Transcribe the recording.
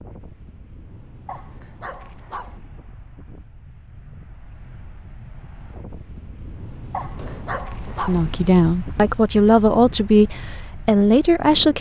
To knock you down. Like what your lover ought to be, and later I shall